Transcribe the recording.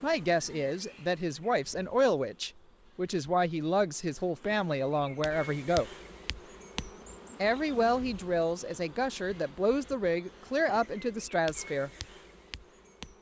My guess is that his wife's an oil witch, which is why he lugs his whole family along wherever he goes. Every well he drills is a gusher that blows the rig clear up into the stratosphere.